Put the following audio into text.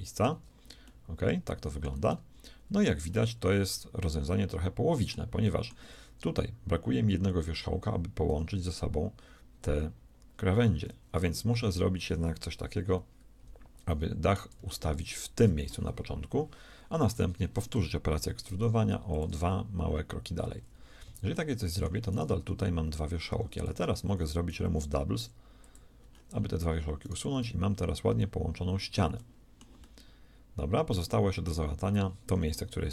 miejsca. Ok, tak to wygląda. No i jak widać, to jest rozwiązanie trochę połowiczne, ponieważ tutaj brakuje mi jednego wierzchołka, aby połączyć ze sobą te krawędzie. A więc muszę zrobić jednak coś takiego, aby dach ustawić w tym miejscu na początku, a następnie powtórzyć operację ekstrudowania o 2 małe kroki dalej. Jeżeli takie coś zrobię, to nadal tutaj mam 2 wierzchołki, ale teraz mogę zrobić remove doubles, aby te 2 wierzchołki usunąć i mam teraz ładnie połączoną ścianę. Dobra, pozostało jeszcze do załatania to miejsce, które jest